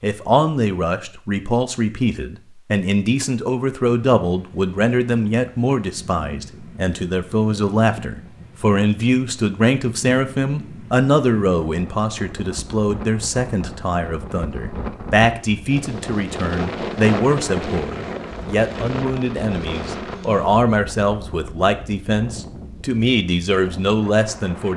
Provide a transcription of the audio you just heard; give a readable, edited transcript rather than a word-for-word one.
If on they rushed, repulse repeated, an indecent overthrow doubled would render them yet more despised, and to their foes a laughter. For in view stood ranked of seraphim, another row in posture to displode their second tire of thunder. Back defeated to return, they worse abhorred, yet unwounded enemies, or arm ourselves with like defense, to me deserves no less than for